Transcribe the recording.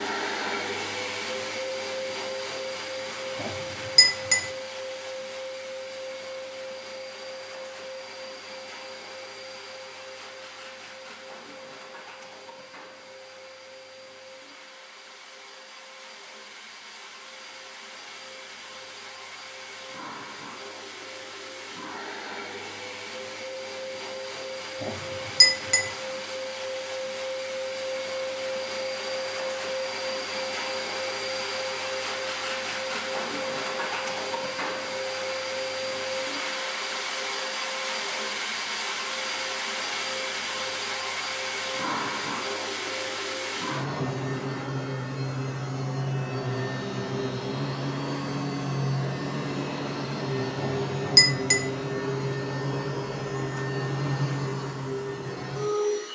(no speech)